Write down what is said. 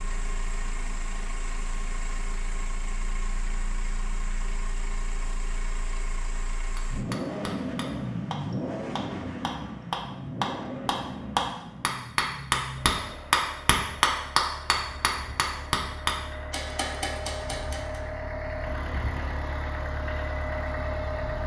(no speech)